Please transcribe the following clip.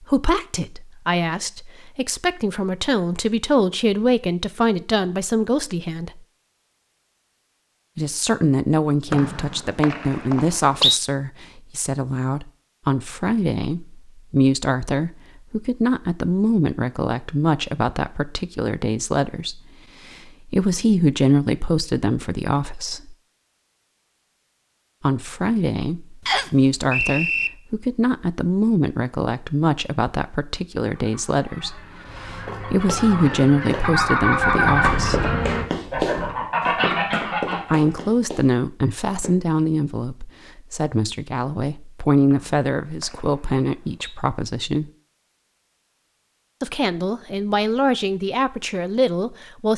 "Who packed it?" I asked, expecting from her tone to be told she had wakened to find it done by some ghostly hand. "It is certain that no one can have touched the banknote in this office, sir," he said aloud. "On Friday," mused Arthur, who could not at the moment recollect much about that particular day's letters. It was he who generally posted them for the office. "On Friday," mused Arthur, who could not at the moment recollect much about that particular day's letters. It was he who generally posted them for the office. "I enclosed the note and fastened down the envelope," said Mr. Galloway, pointing the feather of his quill pen at each proposition. Of candle, and by enlarging the aperture a little while